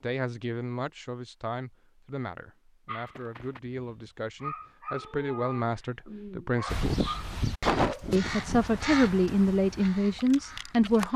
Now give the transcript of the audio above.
They has given much of his time to the matter, and after a good deal of discussion has pretty well mastered the principles. They had suffered terribly in the late invasions and were